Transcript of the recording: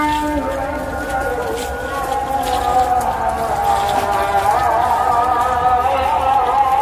(no speech)